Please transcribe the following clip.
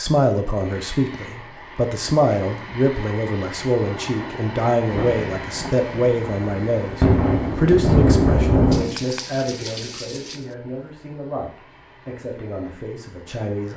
smile upon her sweetly, but the smile, rippling over my swollen cheek and dying away like a spent wave on my nose, produced an expression of which Miss Abigail declared she had never seen the like, excepting on the face of a Chinese